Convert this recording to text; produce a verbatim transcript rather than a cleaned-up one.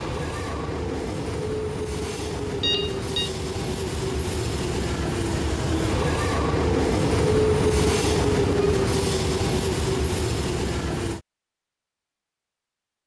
(no speech)